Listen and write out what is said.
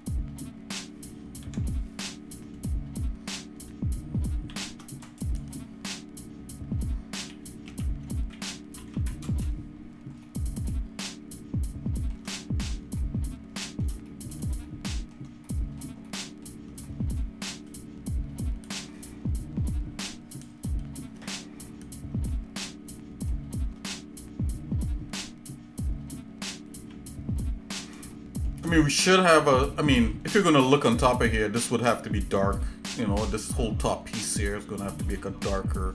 I mean, we should have a, I mean, if you're going to look on top of here, this would have to be dark. You know, this whole top piece here is going to have to be like a darker